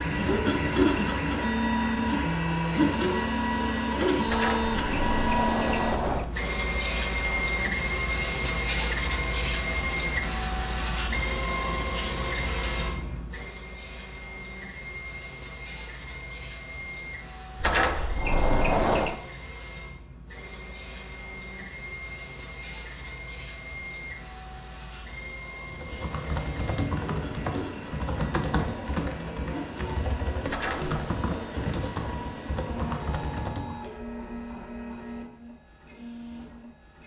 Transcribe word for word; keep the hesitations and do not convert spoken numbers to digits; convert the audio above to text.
(no speech)